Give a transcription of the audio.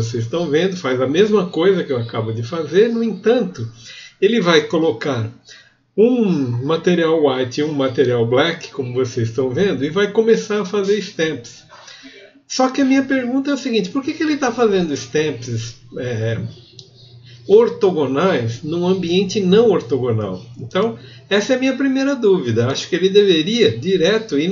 Vocês estão vendo, faz a mesma coisa que eu acabo de fazer, no entanto, ele vai colocar um material white e um material black, como vocês estão vendo, e vai começar a fazer stamps. Só que a minha pergunta é a seguinte, por que ele está fazendo stamps ortogonais num ambiente não ortogonal? Então, essa é a minha primeira dúvida. Acho que ele deveria direto ir